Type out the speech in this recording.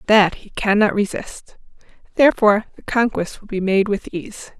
That he cannot resist. Therefore, the conquest will be made with ease.